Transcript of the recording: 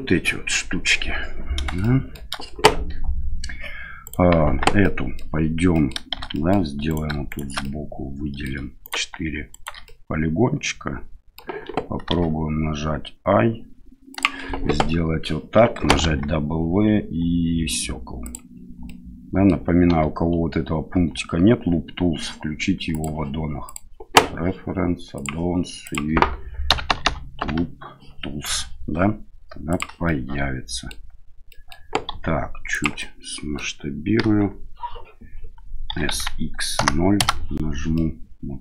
Вот эти вот штучки. Эту пойдем, да, сделаем вот тут сбоку, выделим 4 полигончика. Попробуем нажать I, сделать вот так, нажать W и Circle. Да, напоминаю, у кого вот этого пунктика нет, Loop Tools, включить его в аддонах. Reference, Addons и Loop Tools. Да? Тогда появится. Так, чуть смасштабирую. SX0 нажму.